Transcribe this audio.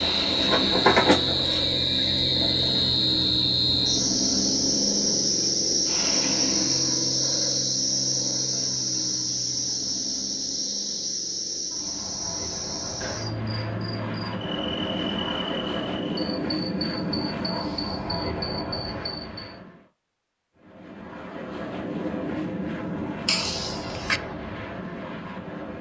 (no speech)